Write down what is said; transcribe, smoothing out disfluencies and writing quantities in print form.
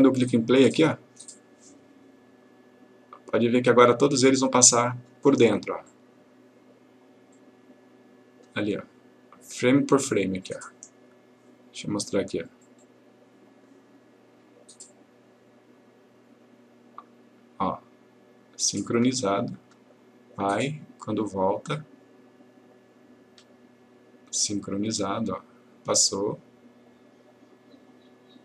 Quando eu clico em play aqui, ó, pode ver que agora todos eles vão passar por dentro, ó. Ali, ó, frame por frame aqui, ó. Deixa eu mostrar aqui, ó. Ó, sincronizado, vai, quando volta, sincronizado, ó, passou.